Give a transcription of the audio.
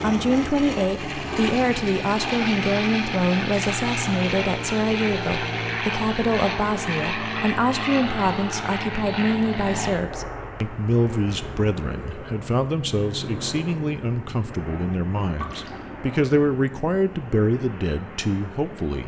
On June 28, the heir to the Austro-Hungarian throne was assassinated at Sarajevo, the capital of Bosnia, an Austrian province occupied mainly by Serbs. Milvi's brethren had found themselves exceedingly uncomfortable in their minds because they were required to bury the dead too hopefully.